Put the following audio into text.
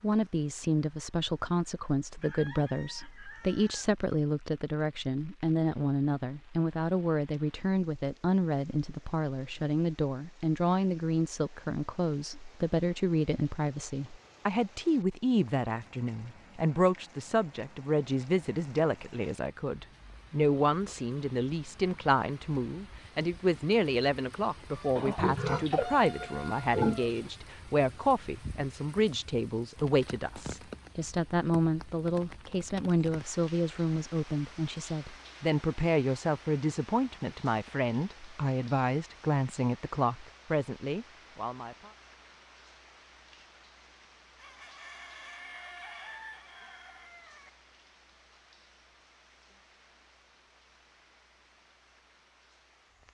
One of these seemed of a special consequence to the good brothers. They each separately looked at the direction, and then at one another, and without a word they returned with it unread into the parlor, shutting the door, and drawing the green silk curtain close, the better to read it in privacy. I had tea with Eve that afternoon, and broached the subject of Reggie's visit as delicately as I could. No one seemed in the least inclined to move, and it was nearly 11 o'clock before we passed into the private room I had engaged, where coffee and some bridge tables awaited us. Just at that moment, the little casement window of Sylvia's room was opened, and she said, "Then prepare yourself for a disappointment, my friend," I advised, glancing at the clock. Presently, while my